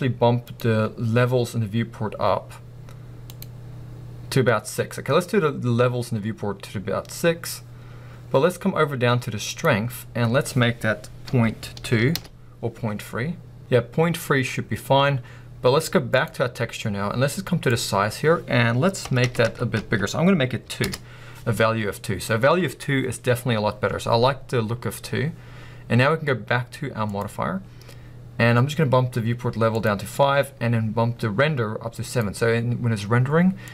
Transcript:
bump the levels in the viewport up to about 6. Okay, let's do the levels in the viewport to about 6. But let's come over down to the strength and let's make that 0.2 or 0.3. Yeah, 0.3 should be fine. But let's go back to our texture now and let's just come to the size here and let's make that a bit bigger. So I'm going to make it 2, a value of 2. So a value of 2 is definitely a lot better. So I like the look of 2. And now we can go back to our modifier. And I'm just going to bump the viewport level down to 5 and then bump the render up to 7. So when it's rendering,